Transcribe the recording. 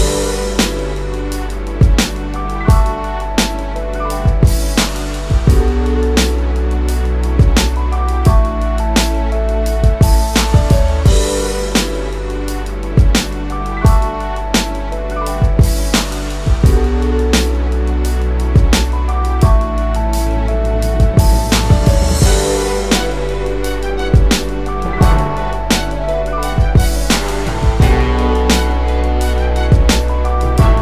(no speech)